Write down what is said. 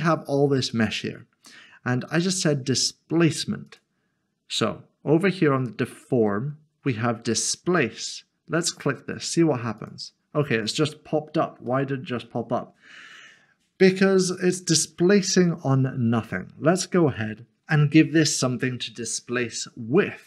have all this mesh here. And I just said displacement. So over here on the deform, we have displace. Let's click this, see what happens. Okay, it's just popped up. Why did it just pop up? Because it's displacing on nothing. Let's go ahead and give this something to displace with.